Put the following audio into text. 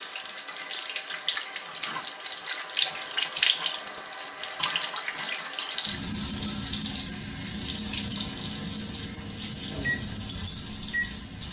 (no speech)